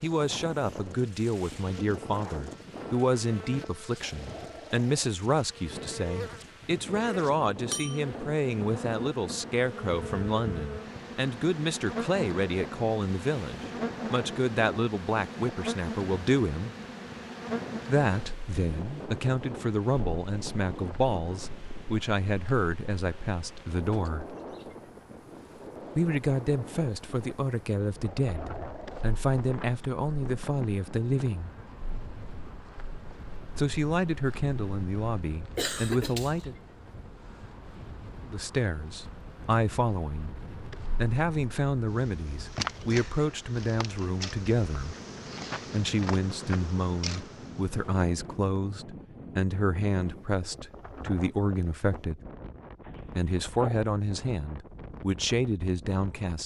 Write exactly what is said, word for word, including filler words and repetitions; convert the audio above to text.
He was shut up a good deal with my dear father, who was in deep affliction, and Missus Rusk used to say, "It's rather odd to see him praying with that little scarecrow from London, and good Mister Clay ready at call in the village. Much good that little black whippersnapper will do him." That, then, accounted for the rumble and smack of balls, which I had heard as I passed the door. "We regard them first for the oracle of the dead, and find them after only the folly of the living." So she lighted her candle in the lobby, and with a light at the stairs, I following, and having found the remedies, we approached Madame's room together, and she winced and moaned, with her eyes closed, and her hand pressed to the organ affected, and his forehead on his hand, which shaded his downcast